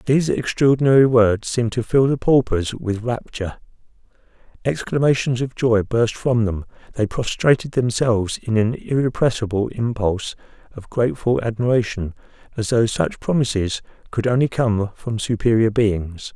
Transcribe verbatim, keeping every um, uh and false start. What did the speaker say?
These extraordinary words seemed to fill the paupers with rapture. Exclamations of joy burst from them. They prostrated themselves in an irrepressible impulse of grateful admiration, as though such promises could only come from superior beings.